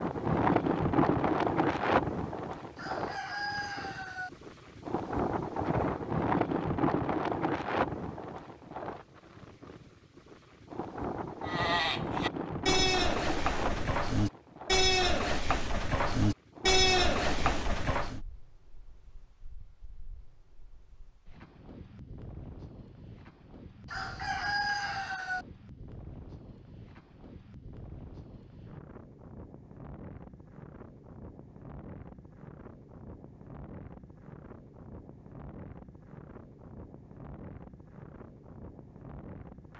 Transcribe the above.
(no speech)